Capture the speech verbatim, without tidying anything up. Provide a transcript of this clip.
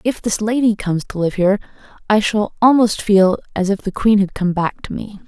If this lady comes to live here, I shall almost feel as if the queen had come back to me.